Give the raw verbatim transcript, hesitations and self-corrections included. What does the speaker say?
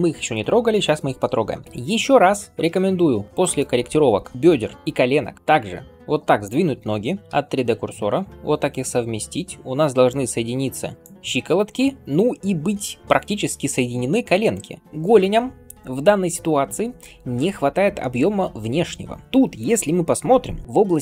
Мы их еще не трогали, сейчас мы их потрогаем. Еще раз рекомендую после корректировок бедер и коленок также вот так сдвинуть ноги от три дэ курсора, вот так их совместить. У нас должны соединиться щиколотки, ну и быть практически соединены коленки. Голеням в данной ситуации не хватает объема внешнего. Тут, если мы посмотрим в области